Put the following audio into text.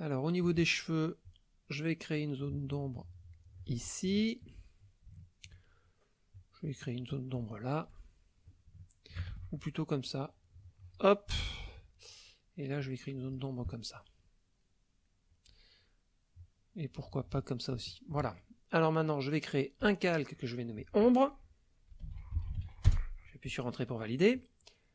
Alors au niveau des cheveux, je vais créer une zone d'ombre ici. Je vais créer une zone d'ombre là. Ou plutôt comme ça. Hop. Et là je vais créer une zone d'ombre comme ça. Et pourquoi pas comme ça aussi. Voilà. Alors maintenant je vais créer un calque que je vais nommer ombre. J'appuie sur entrée pour valider.